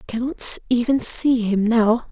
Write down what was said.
Cannot even see him now.